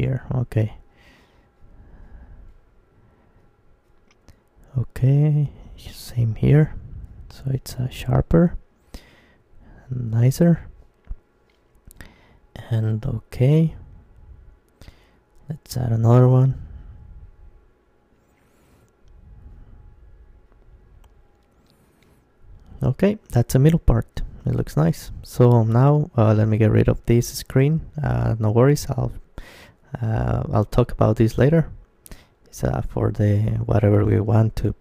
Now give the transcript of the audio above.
here. Okay. Okay, same here. So it's sharper, nicer. And okay, let's add another one. Okay, that's the middle part. It looks nice. So now let me get rid of this screen. No worries, I'll talk about this later. It's for the whatever we want to